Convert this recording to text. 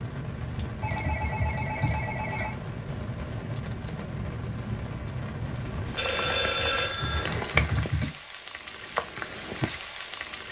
(no speech)